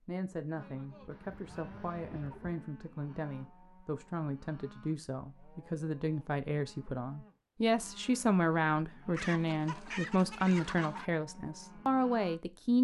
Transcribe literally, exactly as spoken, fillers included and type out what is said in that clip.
Nan said nothing, but kept herself quiet and refrained from tickling Demi, though strongly tempted to do so, because of the dignified airs he put on. "Yes, she's somewhere round," returned Nan, with most unmaternal carelessness. "Far away, the keen